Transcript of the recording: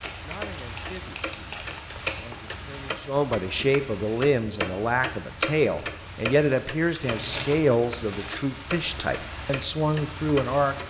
It's not an amphibian, as is clearly shown by the shape of the limbs and the lack of a tail, and yet it appears to have scales of the true fish type, and swung through an arc